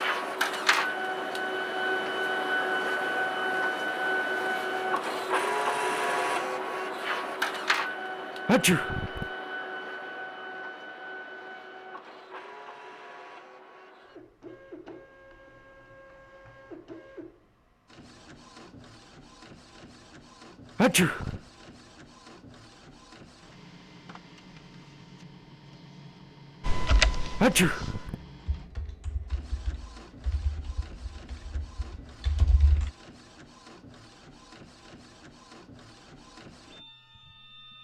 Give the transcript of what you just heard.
Achoo! Achoo! Achoo!